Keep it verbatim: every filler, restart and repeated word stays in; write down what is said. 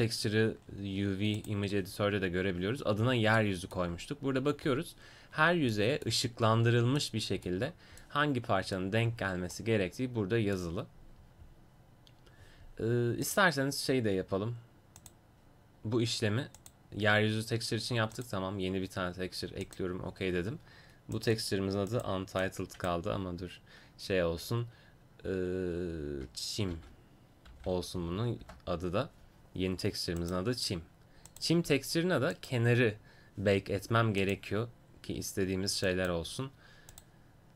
Texture'ı U V Image Editor'da da görebiliyoruz. Adına yeryüzü koymuştuk. Burada bakıyoruz. Her yüzeye ışıklandırılmış bir şekilde hangi parçanın denk gelmesi gerektiği burada yazılı. Ee, isterseniz şey de yapalım. Bu işlemi yeryüzü texture için yaptık. Tamam, yeni bir tane texture ekliyorum. OK dedim. Bu texture'ımızın adı Untitled kaldı ama dur şey olsun. Ee, çim olsun bunun adı da. Yeni texture'ımızın adı çim. Çim texture'ına da kenarı bake etmem gerekiyor ki istediğimiz şeyler olsun.